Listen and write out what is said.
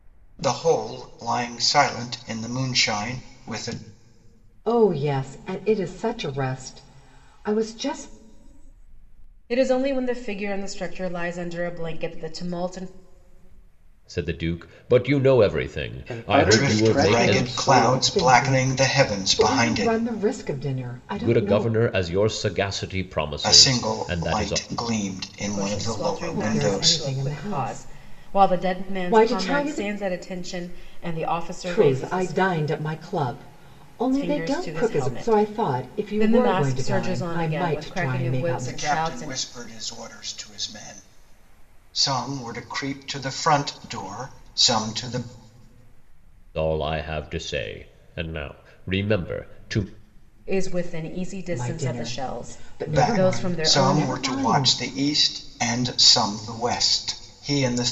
The whole lying silent in the moonshine, with a... Oh, yes, and it is such a rest. I was just... It is only when the figure on the stretcher lies under a blanket that the tumult and... said the Duke, but you know everything. I heard you were ragged clouds blackening the heavens behind it. Run the risk of dinner. I don't know. Good a governor as your sagacity promises. A single light gleamed in one of the lower windows. While the dead man's comrade stands at attention and the officer raises his... I dined at my club. Only they don't cook it, so I thought if you were going to dine, I might try and make out. The captain whispered his orders to his men. Some were to creep to the front door, some to the... All I have to say, and now, remember to... is within easy distance of the shells. But those from their some were to watch the east and some the west. He and the